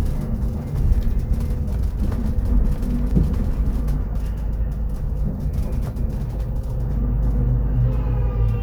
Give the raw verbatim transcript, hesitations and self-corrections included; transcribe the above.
(no speech)